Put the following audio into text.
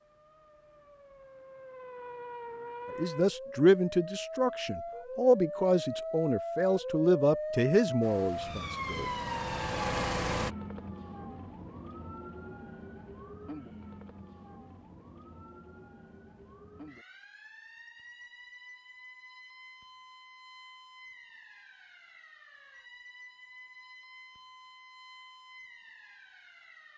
is thus driven to destruction, all because its owner fails to live up to his moral responsibility.